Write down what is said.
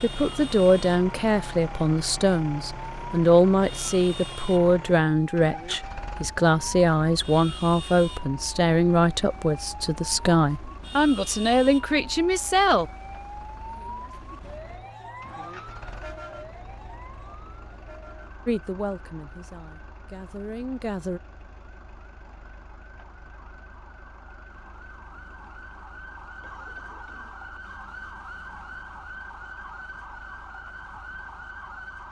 They put the door down carefully upon the stones, and all might see the poor drowned wretch, his glassy eyes one half open, staring right upwards to the sky. "I'm but an ailing creature myself." Read the welcome in his eye. Gathering, gathering.